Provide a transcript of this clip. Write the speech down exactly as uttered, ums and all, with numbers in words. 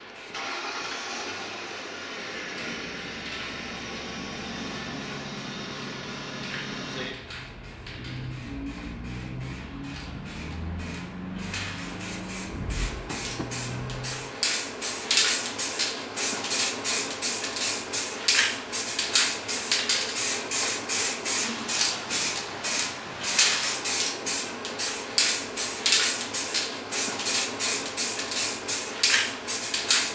(no speech)